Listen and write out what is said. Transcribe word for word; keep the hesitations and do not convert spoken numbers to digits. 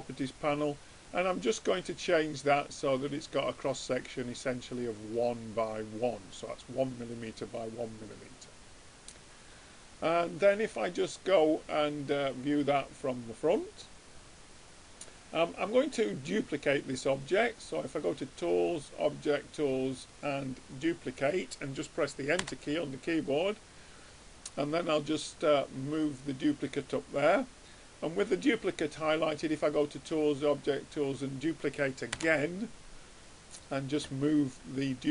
properties panel, and I'm just going to change that so that it's got a cross section essentially of one by one, so that's one millimeter by one millimeter. And then if I just go and uh, view that from the front, um, I'm going to duplicate this object. So if I go to Tools, Object Tools and Duplicate, and just press the Enter key on the keyboard, and then I'll just uh, move the duplicate up there. And with the duplicate highlighted, if I go to Tools, Object Tools and Duplicate again, and just move the